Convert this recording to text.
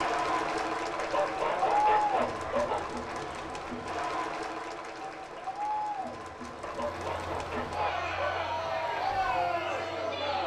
(no speech)